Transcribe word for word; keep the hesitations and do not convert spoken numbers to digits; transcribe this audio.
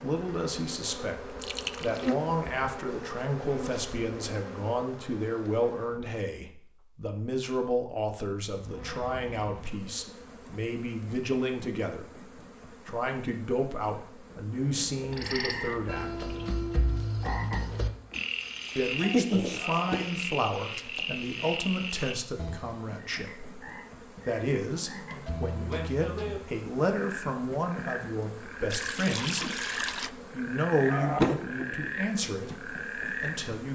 Little does he suspect that long after the tranquil Thespians have gone to their well-earned hay, the miserable authors of the trying out piece may be vigiling together, trying to dope out a new scene for the third act. They had reached the fine flower and the ultimate test of comradeship. That is, when you get a letter from one of your best friends, you know you don't need to answer it until you